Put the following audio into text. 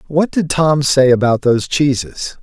What did Tom say about those cheeses?